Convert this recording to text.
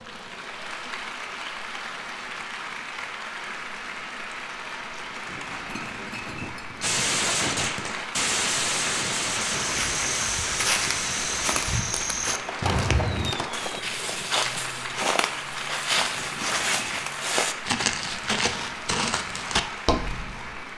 (no speech)